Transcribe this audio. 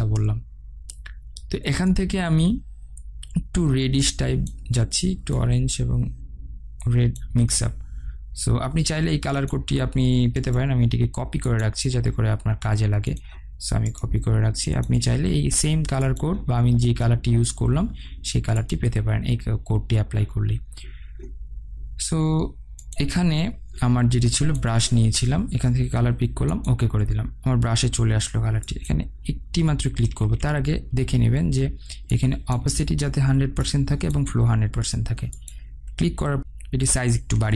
বললাম। তো এখান থেকে আমি একটু রেডিশ টাইপ যাচ্ছি, একটু অরেঞ্জ এবং রেড মিক্স আপ। সো আপনি চাইলে এই কালার কোডটি আপনি পেতে পারেন। আমি এটিকে কপি করে রাখছি যাতে করে আপনার কাজে লাগে। সো আমি কপি করে রাখছি। আপনি চাইলে এই সেম কালার কোড বা আমি যে কালারটি ইউজ করলাম সেই কালারটি পেতে পারেন এই কোডটি অ্যাপ্লাই করলেই। সো এখানে আমার যেটি ছিল ব্রাশ নিয়েছিলাম, এখান থেকে কালার পিক করলাম, ওকে করে দিলাম, আমার ব্রাশে চলে আসলো কালারটি। এখানে একটি মাত্র ক্লিক করব। তার আগে দেখে নেবেন যে এখানে অপাসিটি যাতে 100% থাকে এবং ফ্লো 100% থাকে। ক্লিক করার এটি সাইজ একটু বাড়িয়ে